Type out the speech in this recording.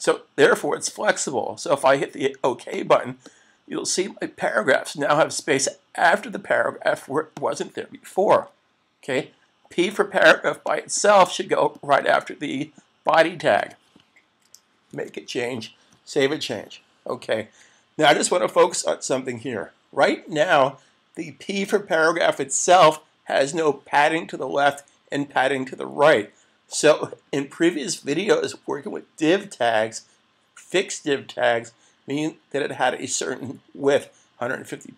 So therefore, it's flexible. So if I hit the OK button, you'll see my paragraphs now have space after the paragraph where it wasn't there before. Okay, P for paragraph by itself should go right after the body tag. Make a change, save a change. Okay, now I just want to focus on something here. Right now, the P for paragraph itself has no padding to the left and padding to the right. So in previous videos working with div tags, fixed div tags mean that it had a certain width, 150